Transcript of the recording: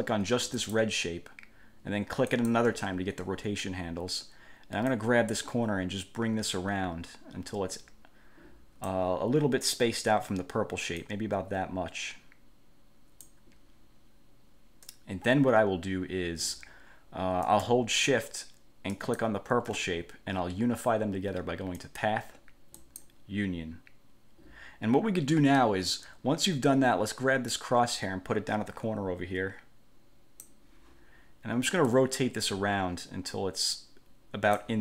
click on just this red shape, and then click it another time to get the rotation handles. And I'm going to grab this corner and just bring this around until it's a little bit spaced out from the purple shape, maybe about that much. And then what I will do is I'll hold Shift and click on the purple shape, and I'll unify them together by going to Path, Union. And what we could do now is, once you've done that, let's grab this crosshair and put it down at the corner over here. And I'm just going to rotate this around until it's about in